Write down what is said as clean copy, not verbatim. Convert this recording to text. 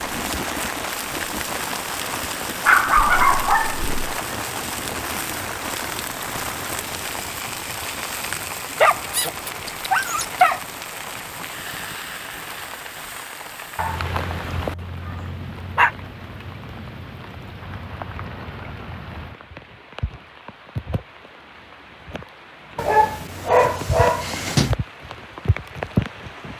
(no speech)